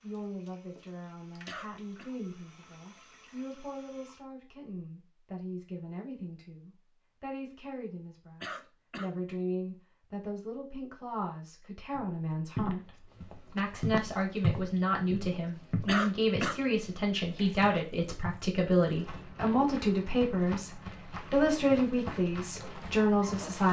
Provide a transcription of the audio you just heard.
You only love Victor on the hat and cream principle. You're a poor little starved kitten that he's given everything to, that he's carried in his breast, never dreaming that those little pink claws could tear out a man's heart." Maxineff's argument was not new to him. When he gave it serious attention, he doubted its practicability. A multitude of papers, illustrated weeklies, journals of society,